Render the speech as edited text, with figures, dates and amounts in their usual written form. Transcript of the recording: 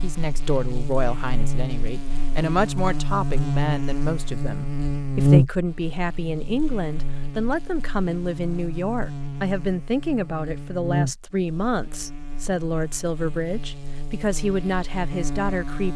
He's next door to a royal highness at any rate, and a much more topping man than most of them. If they couldn't be happy in England, then let them come and live in New York. I have been thinking about it for the last 3 months, said Lord Silverbridge, because he would not have his daughter creep